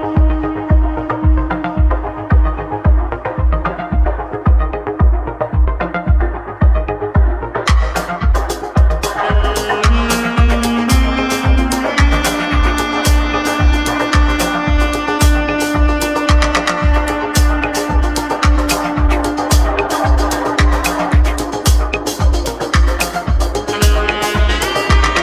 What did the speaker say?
(no speech)